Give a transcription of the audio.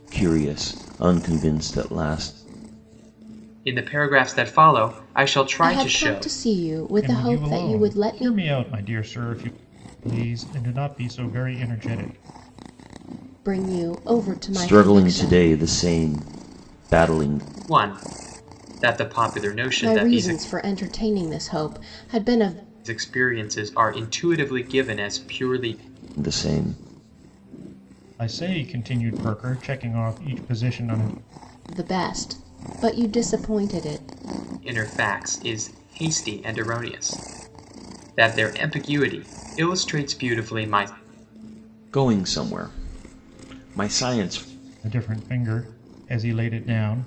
curious, unconvinced at last. In the paragraphs that follow, I shall try to show... I have come to see you with the hope that you would let me... Hear me out, my dear sir, if you please, and do not be so very energetic. Bring you over to my struggling conviction. Today the same, battling... 1. That the popular notion my that reasons for entertaining this hope had been of... These experiences are intuitively given as purely... the same. I say, continued Parker, checking off each position on it. The best. But you disappointed it. Inner facts is hasty and erroneous. That their ambiguity illustrates beautifully my... Going somewhere. My science... A different finger, as he laid it down.